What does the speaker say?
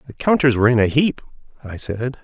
"The counters were in a heap," I said.